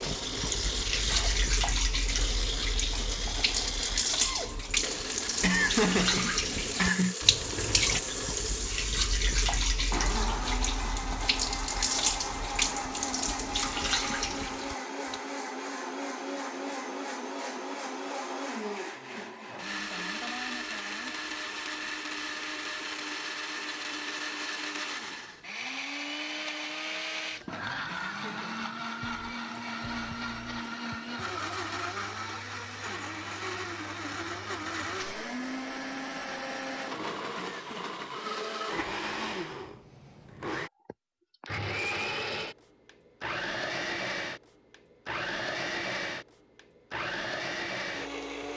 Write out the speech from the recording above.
(no speech)